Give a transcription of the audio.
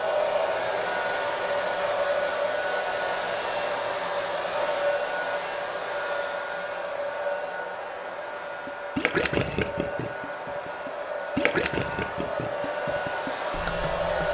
(no speech)